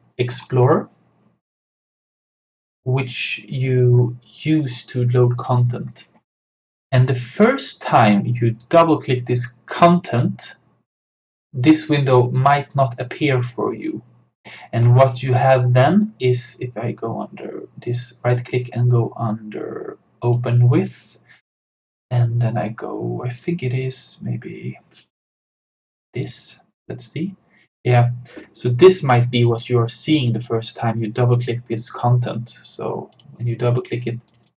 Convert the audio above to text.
Explorer, which you use to load content. And the first time you double click this content, this window might not appear for you. And what you have then is, if I go under this, right click and go under open with, and then I go, I think it is maybe this, let's see. Yeah, so this might be what you are seeing the first time you double click this content. So when you double click it,